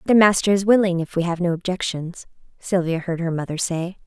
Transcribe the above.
"The master is willing if we have no objections," Sylvia heard her mother say.